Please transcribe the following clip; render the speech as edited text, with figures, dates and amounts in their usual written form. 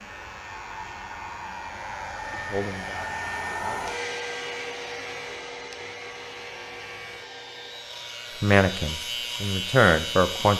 Oh my god. Mannequin. In return for a quantity